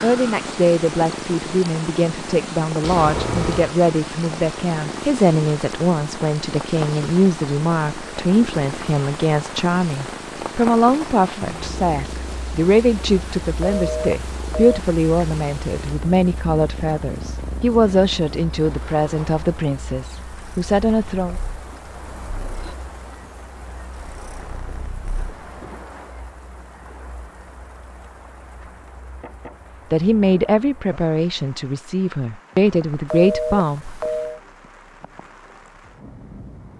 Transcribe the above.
Early next day, the Blackfeet women began to take down the lodge and to get ready to move their camp. His enemies at once went to the king and used the remark to influence him against Charming. From a long parchment sack, the Raven chief took a slender stick, beautifully ornamented with many colored feathers. He was ushered into the presence of the princess, who sat on a throne. That he made every preparation to receive her, created with great pomp.